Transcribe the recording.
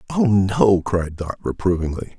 "Oh, no," cried Dot reprovingly.